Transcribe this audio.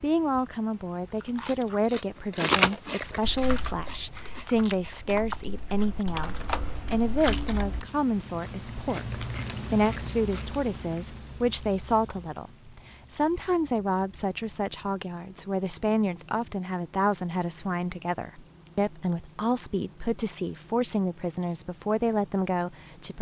Being all come aboard, they consider where to get provisions, especially flesh, seeing they scarce eat anything else, and of this the most common sort is pork. The next food is tortoises, which they salt a little. Sometimes they rob such or such hog yards, where the Spaniards often have 1,000 head of swine together. And with all speed put to sea, forcing the prisoners before they let them go to